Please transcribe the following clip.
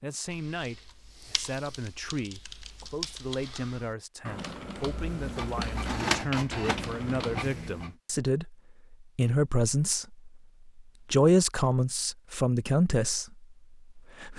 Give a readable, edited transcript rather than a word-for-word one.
That same night, I sat up in a tree close to the late Jemadar's tent, hoping that the lions would return to it for another victim. Visited, in her presence, joyous comments from the Countess.